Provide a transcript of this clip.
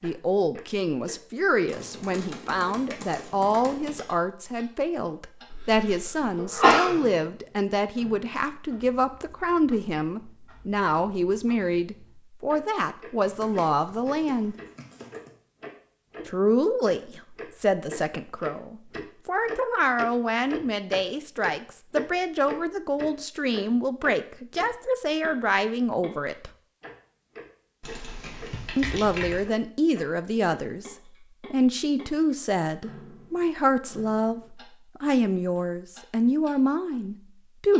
The old king was furious when he found that all his arts had failed, that his son still lived, and that he would have to give up the crown to him now he was married, for that was the law of the land. "Truly," said the second crow, "for to–morrow when midday strikes, the bridge over the gold stream will break just as they are driving over it." Lovelier than either of the others, and she too said: "My heart's love, I am yours and you are mine.